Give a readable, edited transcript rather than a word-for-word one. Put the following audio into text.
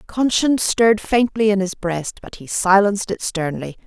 Conscience stirred faintly in his breast, but he silenced it sternly.